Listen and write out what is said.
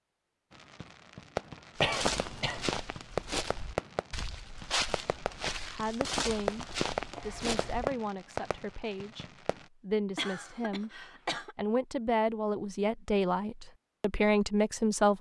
Had the spleen, dismissed everyone except her page, then dismissed him, and went to bed while it was yet daylight, appearing to mix himself